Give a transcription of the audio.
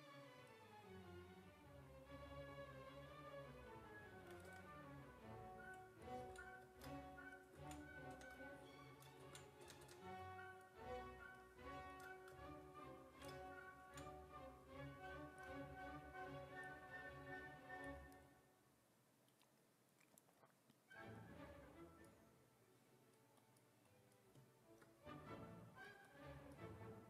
(no speech)